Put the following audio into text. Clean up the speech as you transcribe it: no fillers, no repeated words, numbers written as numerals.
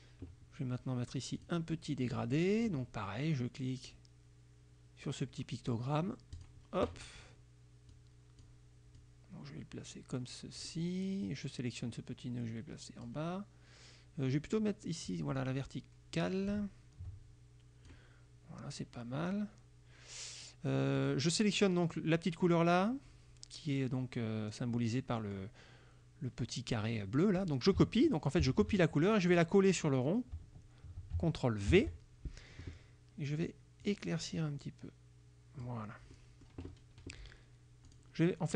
Je vais maintenant mettre ici un petit dégradé. Donc pareil, je clique sur ce petit pictogramme. Hop. Donc je vais le placer comme ceci. Je sélectionne ce petit nœud, je vais le placer en bas. Je vais plutôt mettre ici, voilà, la verticale. Voilà, c'est pas mal. Je sélectionne donc la petite couleur là, qui est donc symbolisée par le petit carré bleu là. Donc je copie. Donc en fait, je copie la couleur et je vais la coller sur le rond. CTRL V. Et je vais éclaircir un petit peu. Voilà. Je vais en fait